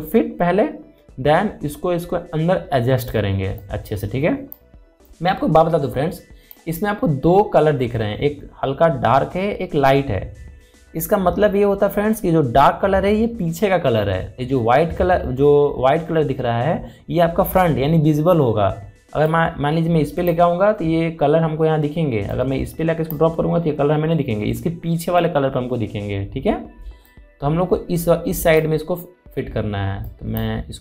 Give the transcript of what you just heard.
Fit पहले, then इसको अंदर एडजस्ट करेंगे अच्छे से, ठीक है। मैं आपको बात बता दूं फ्रेंड्स, इसमें आपको 2 कलर दिख रहे हैं, एक हल्का डार्क है, एक लाइट है। इसका मतलब ये होता है फ्रेंड्स कि जो डार्क कलर है ये पीछे का कलर है, ये जो वाइट कलर दिख रहा है ये आपका फ्रंट यानी विजिबल होगा। अगर मान लीजिए मैं इस पर लेकर आऊँगा तो ये कलर हमको यहाँ दिखेंगे, अगर मैं इस पर लेकर इसको ड्रॉप करूँगा तो ये कलर हमें नहीं दिखेंगे, इसके पीछे वाले कलर पर हमको दिखेंगे, ठीक है। तो हम लोग को इस साइड में इसको फिट करना है, तो मैं